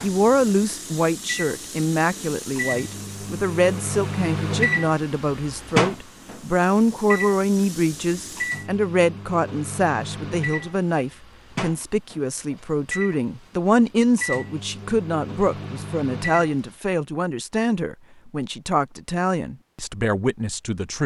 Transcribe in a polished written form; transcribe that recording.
He wore a loose white shirt, immaculately white, with a red silk handkerchief knotted about his throat, brown corduroy knee breeches, and a red cotton sash with the hilt of a knife conspicuously protruding. The one insult which she could not brook was for an Italian to fail to understand her when she talked Italian. Bear witness to the truth.